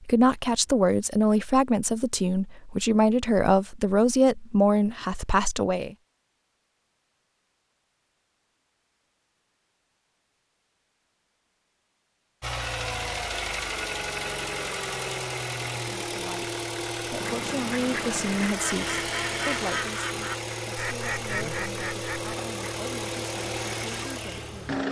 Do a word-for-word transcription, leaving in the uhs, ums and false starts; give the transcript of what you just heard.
could not catch the words and only fragments of the tune, which reminded her of "The roseate morn hath passed away." Unfortunately, the singing had ceased.